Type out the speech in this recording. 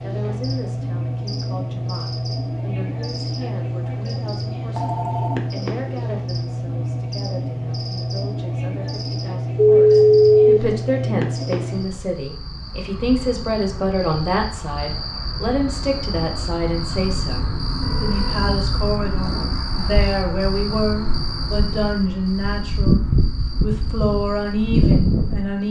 Now there was in this town a king called Jamaat, under whose hand were 20,000 horsemen, and there gathered themselves together to him from the villages under 50,000 horse, who pitched their tents facing the city. If he thinks his bread is buttered on that side, let him stick to that side and say so. The New Palace corridor, there where we were, a dungeon natural, with floor uneven and uneven.